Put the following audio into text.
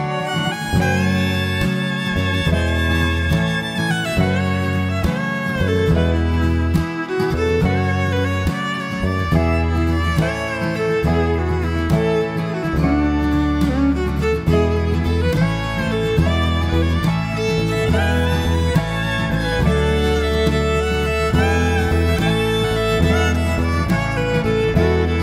(no speech)